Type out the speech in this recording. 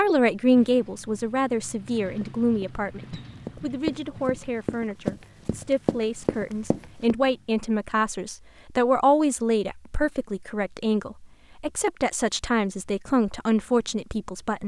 parlor at Green Gables was a rather severe and gloomy apartment, with rigid horsehair furniture, stiff lace curtains, and white antimacassars that were always laid at a perfectly correct angle, except at such times as they clung to unfortunate people's buttons.